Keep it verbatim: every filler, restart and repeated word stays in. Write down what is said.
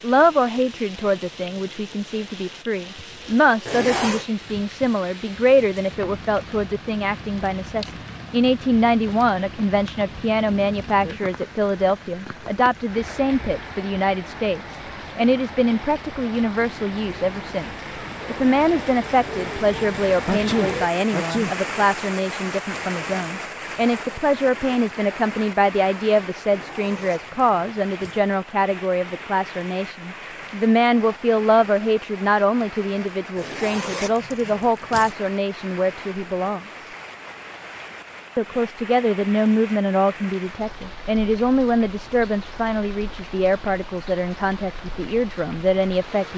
love or hatred towards a thing which we conceive to be free, must, other conditions being similar, be greater than if it were felt towards a thing acting by necessity. In eighteen ninety-one, a convention of piano manufacturers at Philadelphia adopted this same pitch for the United States, and it has been in practically universal use ever since. If a man has been affected, pleasurably or painfully, by anyone of a class or nation different from his own, and if the pleasure or pain has been accompanied by the idea of the said stranger as cause, under the general category of the class or nation, the man will feel love or hatred not only to the individual stranger, but also to the whole class or nation whereto he belongs. So close together that no movement at all can be detected, and it is only when the disturbance finally reaches the air particles that are in contact with the eardrum that any effect